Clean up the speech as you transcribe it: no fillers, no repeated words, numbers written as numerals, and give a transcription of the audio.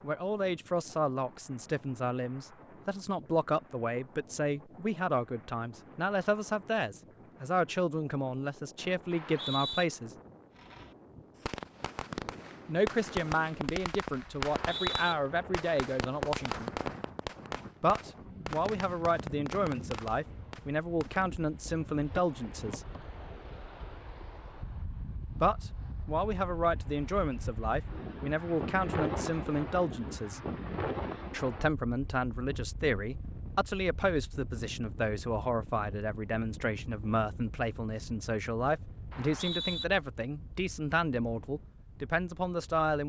Where old age frosts our locks and stiffens our limbs, let us not block up the way, but say, we had our good times, now let others have theirs. As our children come on, let us cheerfully give them our places. No Christian man can be indifferent to what every hour of every day goes on at Washington. But, while we have a right to the enjoyments of life, we never will countenance sinful indulgences. Natural temperament and religious theory, utterly opposed to the position of those who are horrified at every demonstration of mirth and playfulness in social life, and who seem to think that everything, decent and immortal, depends upon the style in